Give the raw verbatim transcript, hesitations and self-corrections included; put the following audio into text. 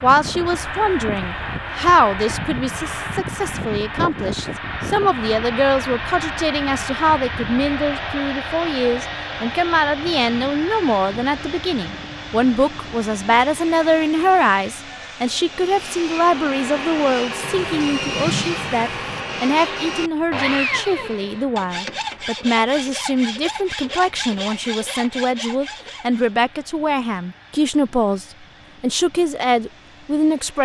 While she was wondering how this could be su- successfully accomplished, some of the other girls were cogitating as to how they could mingle through the four years and come out at the end knowing no more than at the beginning. One book was as bad as another in her eyes, and she could have seen the libraries of the world sinking into ocean's depth and have eaten her dinner cheerfully the while. But matters assumed a different complexion when she was sent to Edgewood and Rebecca to Wareham. Kirshner paused and shook his head with an expression